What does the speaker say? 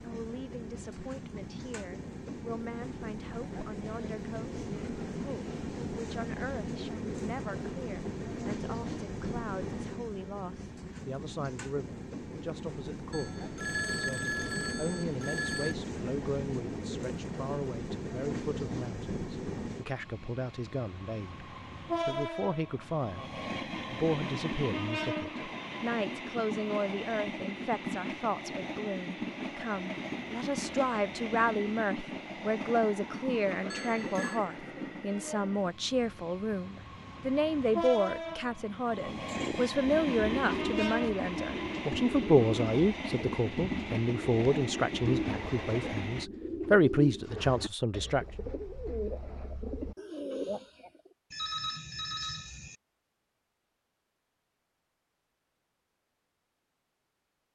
Leaving disappointment here, will man find hope on yonder coast? Hope, which on earth shines never clear, and often clouds is wholly lost. The other side of the river, just opposite the court, deserted. Only an immense waste of low-growing weeds stretched far away to the very foot of the mountains. Lukashka pulled out his gun and aimed. But before he could fire, the boar had disappeared in the thicket. Night closing o'er the earth infects our thoughts with gloom. Come, let us strive to rally mirth, where glows a clear and tranquil hearth, in some more cheerful room. The name they bore, Captain Hardin, was familiar enough to the moneylender. Watching for boars, are you? Said the corporal, bending forward and scratching his back with both hands, very pleased at the chance of some distraction.